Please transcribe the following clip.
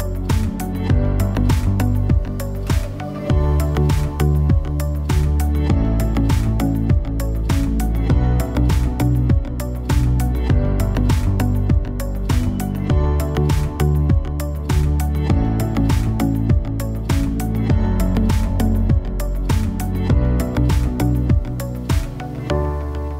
(no speech)